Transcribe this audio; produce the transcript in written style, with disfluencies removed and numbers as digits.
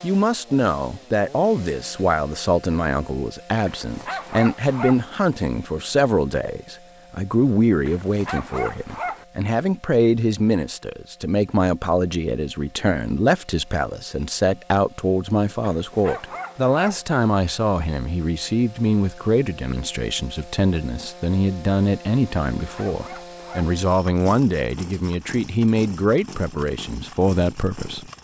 You must know that all this while the Sultan my uncle was absent, and had been hunting for several days, I grew weary of waiting for him, and having prayed his ministers to make my apology at his return, left his palace and set out towards my father's court. The last time I saw him he received me with greater demonstrations of tenderness than he had done at any time before, and resolving one day to give me a treat, he made great preparations for that purpose.